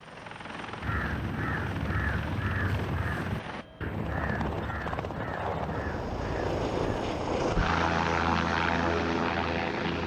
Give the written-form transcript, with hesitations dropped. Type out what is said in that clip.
(no speech)